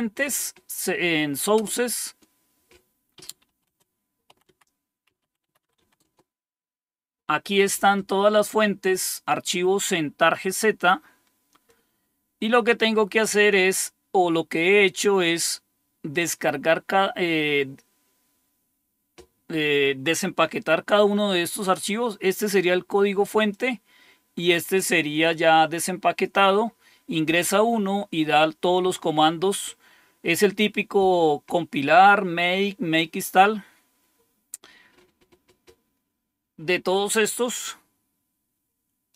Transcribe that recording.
en sources. Aquí están todas las fuentes, archivos en targz. Y lo que tengo que hacer es, o lo que he hecho es descargar, desempaquetar cada uno de estos archivos. Este sería el código fuente y este sería ya desempaquetado. Ingresa uno y da todos los comandos. Es el típico compilar, make install. De todos estos,